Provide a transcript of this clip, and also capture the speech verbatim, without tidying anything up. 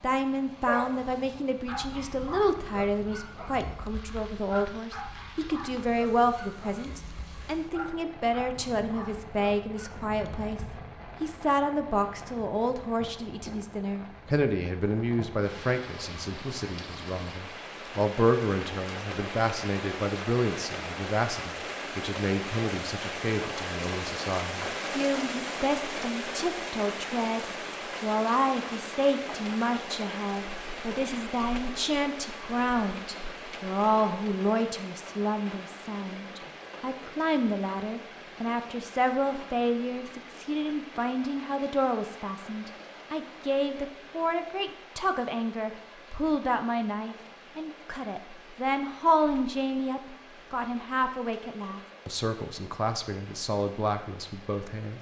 Diamond found that by making the breeching just a little tighter than was quite comfortable for the old horse, he could do very well for the present, and thinking it better to let him have his bag in this quiet place, he sat on the box till the old horse should have eaten his dinner. Kennedy had been amused by the frankness and simplicity of his rider, while Burger in turn had been fascinated by the brilliancy and vivacity which had made Kennedy such a favourite in her own society. Feeling his best on tiptoe tread, while I forsake to march ahead, for this is that enchanted ground, where all who loiter slumber sound. I climbed the ladder, and after several failures succeeded in finding how the door was fastened. I gave the cord a great tug of anger, pulled out my knife, and cut it, then hauling Jamie up, got him half awake at last. Circles and clasping at the solid blackness with both hands.